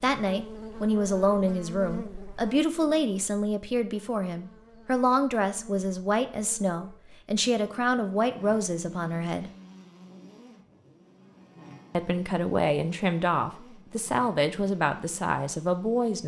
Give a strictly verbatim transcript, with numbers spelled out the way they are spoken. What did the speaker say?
That night, when he was alone in his room, a beautiful lady suddenly appeared before him. Her long dress was as white as snow, and she had a crown of white roses upon her head. Had been cut away and trimmed off. The salvage was about the size of a boy's